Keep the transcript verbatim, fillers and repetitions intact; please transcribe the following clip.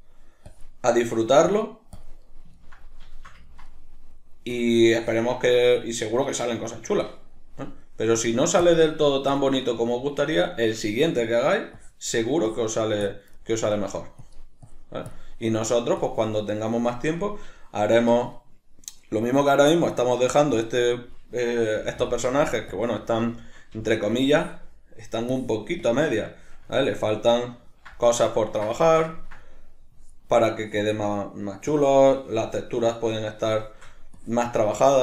a disfrutarlo. Y esperemos que... y seguro que salen cosas chulas, ¿eh? Pero si no sale del todo tan bonito como os gustaría, el siguiente que hagáis, seguro que os sale, que os sale mejor, ¿eh? Y nosotros, pues cuando tengamos más tiempo, haremos lo mismo que ahora mismo. Estamos dejando este, eh, estos personajes que, bueno, están, entre comillas, están un poquito a media, ¿vale? Le faltan cosas por trabajar para que quede más, más chulos. Las texturas pueden estar más trabajadas.